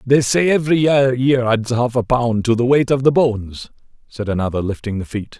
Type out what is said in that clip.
"They say every year adds half a pound to the weight of the bones," said another, lifting the feet.